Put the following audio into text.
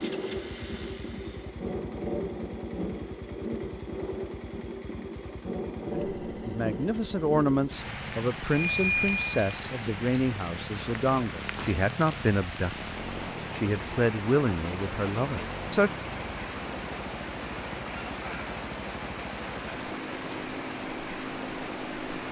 The magnificent ornaments of a prince and princess of the reigning house of Zodanga. She had not been abducted. She had fled willingly with her lover.